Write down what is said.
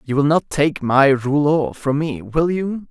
You will not take my ruler from me, will you?